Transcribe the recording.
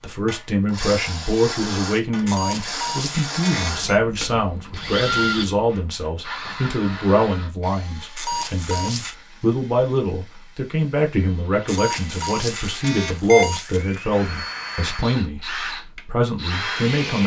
The first dim impression bore to his awakening mind was a confusion of savage sounds which gradually resolved themselves into the growling of lions, and then, little by little, there came back to him the recollections of what had preceded the blows that had felled him, as plainly. Presently, there may come